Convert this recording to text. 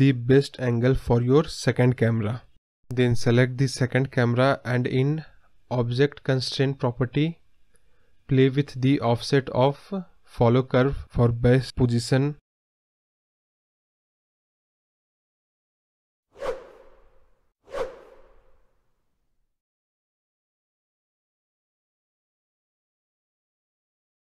the best angle for your second camera. Then select the second camera and in object constraint property, play with the offset of follow curve for best position.